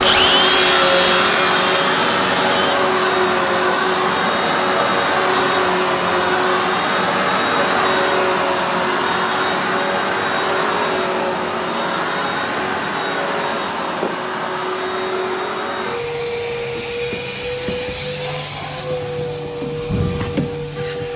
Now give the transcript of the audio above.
(no speech)